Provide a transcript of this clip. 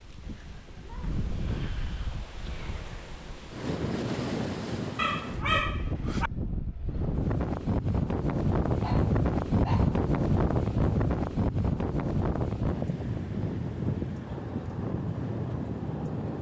(no speech)